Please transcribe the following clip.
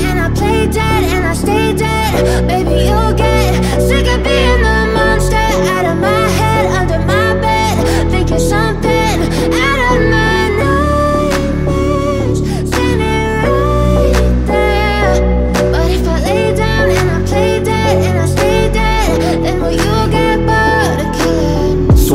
and I play dead and I stay dead. Baby, you'll get sick of being the monster out of my head, under my bed, thinking something out of my nightmares, standing right there. But if I lay down and I play dead and I stay dead, then will you get bored of killing?